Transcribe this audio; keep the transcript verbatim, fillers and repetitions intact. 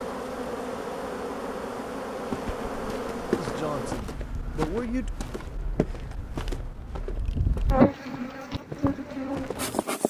This is Johnson. But were you...